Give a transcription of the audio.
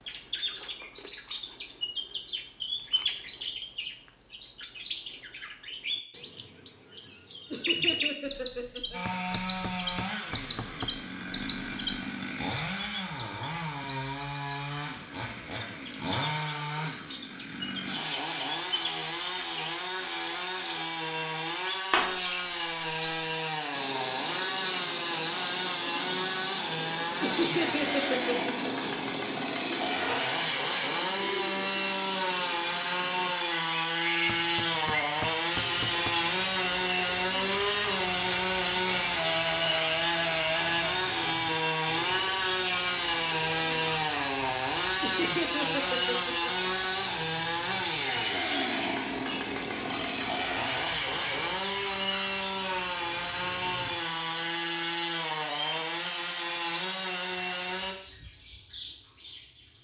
(no speech)